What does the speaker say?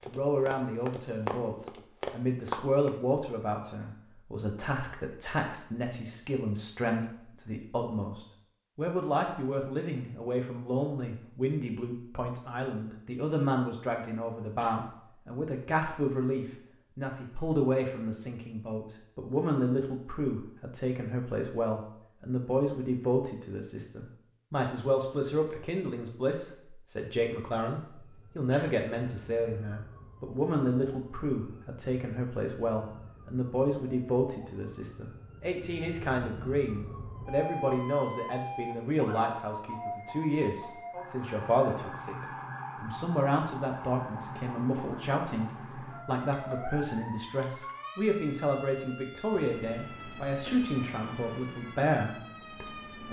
row around the overturned boat amid the swirl of water about her was a task that taxed Nettie's skill and strength to the utmost. Where would life be worth living away from lonely, windy Blue Point Island? The other man was dragged in over the bow, and with a gasp of relief, Natty pulled away from the sinking boat. But womanly little Prue had taken her place well, and the boys were devoted to their sister. "Might as well split her up for kindlings, Bliss," said Jake McLaren. "You'll never get men to sail in her." But womanly little Prue had taken her place well, and the boys were devoted to their sister. 18 is kind of green, but everybody knows that Eb's been the real lighthouse keeper for 2 years, since your father took sick. From somewhere out of that darkness came a muffled shouting, like that of a person in distress. "We have been celebrating Victoria Day by a shooting tramp over Little Bear."